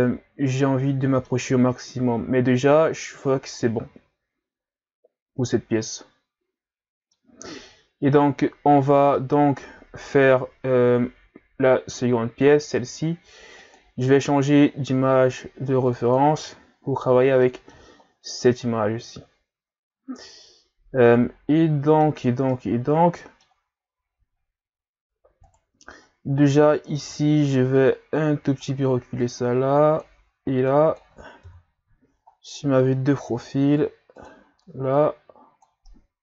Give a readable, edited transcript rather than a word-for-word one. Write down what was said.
j'ai envie de m'approcher au maximum. Mais déjà, je vois que c'est bon pour cette pièce. Et donc, on va donc faire la seconde pièce, celle-ci. Je vais changer d'image de référence pour travailler avec cette image-ci. Et donc, déjà ici, je vais un tout petit peu reculer ça là et là. Sur ma vue de profil, là,